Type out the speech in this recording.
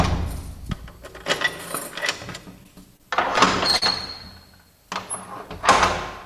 (no speech)